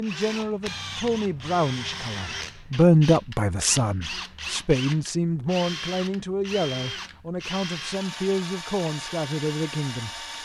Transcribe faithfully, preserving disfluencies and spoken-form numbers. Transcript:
in general of a tawny brownish colour, burned up by the sun. Spain seemed more inclining to a yellow, on account of some fields of corn scattered over the kingdom.